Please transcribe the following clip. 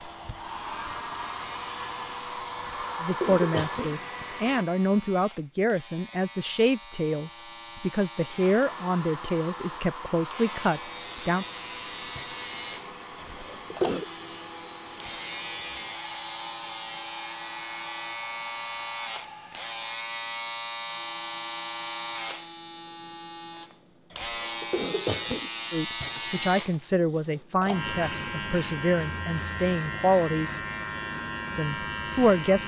the quartermaster, and are known throughout the garrison as the shaved tails, because the hair on their tails is kept closely cut down. Which I consider was a fine test of perseverance and staying qualities. And who are guests